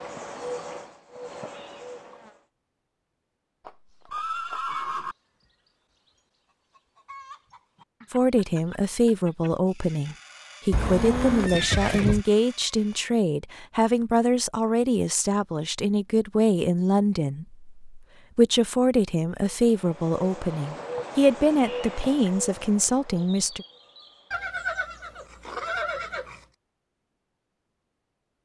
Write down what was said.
afforded him a favorable opening. He quitted the militia and engaged in trade, having brothers already established in a good way in London, which afforded him a favorable opening. He had been at the pains of consulting Mr.